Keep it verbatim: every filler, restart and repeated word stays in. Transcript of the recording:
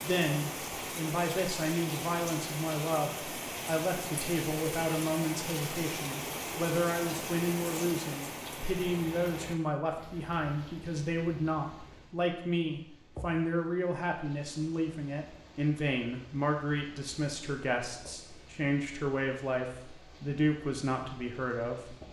Then, and by this I mean the violence of my love, I left the table without a moment's hesitation, whether I was winning or losing, pitying those whom I left behind because they would not, like me, find their real happiness in leaving it. In vain, Marguerite dismissed her guests, changed her way of life. The Duke was not to be heard of.